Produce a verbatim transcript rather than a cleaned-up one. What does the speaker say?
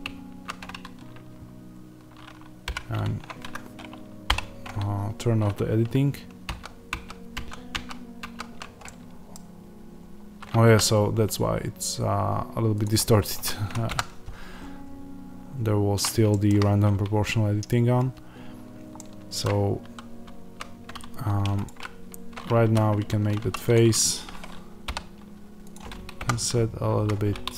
and uh, turn off the editing. Oh yeah, so that's why it's uh, a little bit distorted. uh, there was still the random proportional editing on. So um, right now we can make that face and set a little bit